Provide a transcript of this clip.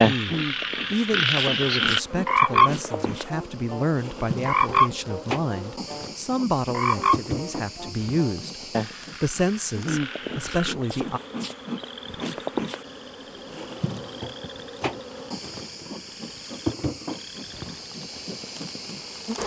Even, however, with respect to the lessons which have to be learned by the application of mind, some bodily activities have to be used. The senses, especially the